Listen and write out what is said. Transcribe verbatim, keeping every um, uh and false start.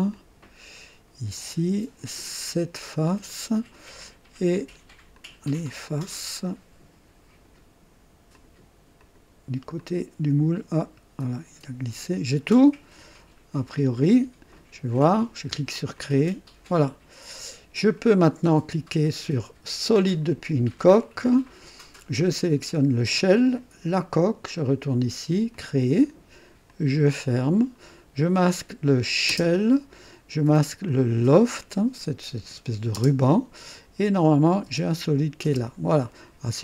ici cette face et les faces du côté du moule. Ah, voilà, il a glissé. J'ai tout, a priori. Je vais voir, je clique sur créer. Voilà. Je peux maintenant cliquer sur solide depuis une coque. Je sélectionne le shell, la coque, je retourne ici, créer. Je ferme. Je masque le shell. Je masque le loft, cette, cette espèce de ruban. Et normalement, j'ai un solide qui est là. Voilà.